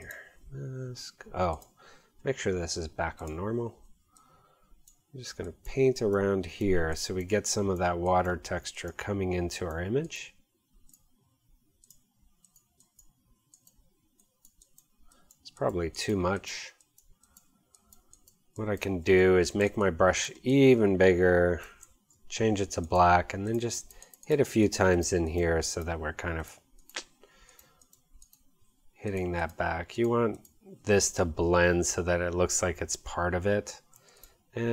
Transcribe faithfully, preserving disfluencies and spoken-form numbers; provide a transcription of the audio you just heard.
This, oh, make sure this is back on normal. I'm just going to paint around here so we get some of that water texture coming into our image. It's probably too much. What I can do is make my brush even bigger, change it to black, and then just hit a few times in here so that we're kind of hitting that back. You want this to blend so that it looks like it's part of it.